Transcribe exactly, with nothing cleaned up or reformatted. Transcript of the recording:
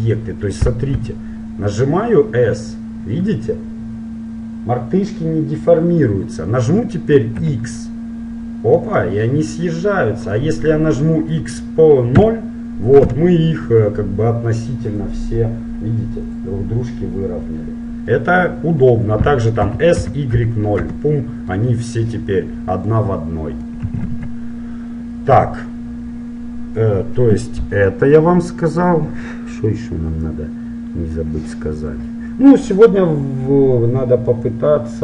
объекты. То есть смотрите, нажимаю S, видите? Мартышки не деформируются. Нажму теперь X. Опа, и они съезжаются. А если я нажму X по ноль, вот, мы их как бы относительно все, видите, друг дружки выровняли. Это удобно. Также там S, Y, ноль. Пум, они все теперь одна в одной. Так. Э, то есть это я вам сказал. Что еще нам надо не забыть сказать? Ну, сегодня в, надо попытаться